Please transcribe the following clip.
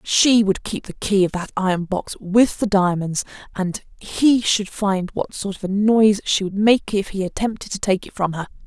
She would keep the key of that iron box with the diamonds, and he should find what sort of a noise she would make if he attempted to take it from her.